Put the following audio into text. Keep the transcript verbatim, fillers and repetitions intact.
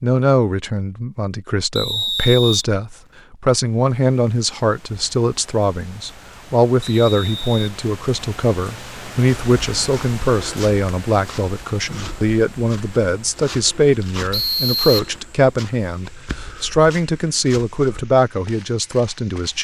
"No, no," returned Monte Cristo, pale as death, pressing one hand on his heart to still its throbbings, while with the other he pointed to a crystal cover, beneath which a silken purse lay on a black velvet cushion. He, at one of the beds, stuck his spade in the earth, and approached, cap in hand, striving to conceal a quid of tobacco he had just thrust into his